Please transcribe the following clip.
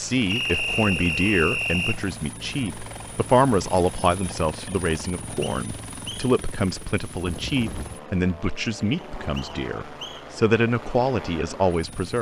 C. If corn be dear and butcher's meat cheap, the farmers all apply themselves to the raising of corn, till it becomes plentiful and cheap, and then butcher's meat becomes dear, so that inequality is always preserved.